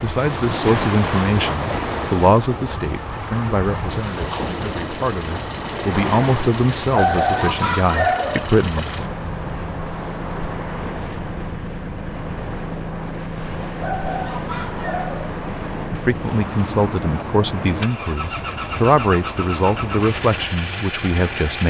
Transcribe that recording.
Besides this source of information, the laws of the state, framed by representatives from every part of it, will be almost of themselves a sufficient guide to Britain. Frequently consulted in the course of these inquiries corroborates the result of the reflections which we have just made.